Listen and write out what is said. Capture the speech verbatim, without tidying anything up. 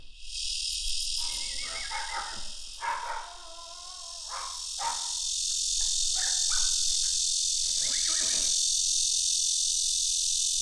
(no speech)